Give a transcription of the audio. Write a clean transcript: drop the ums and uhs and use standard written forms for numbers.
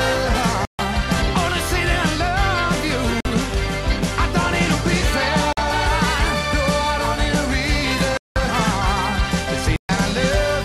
(no speech)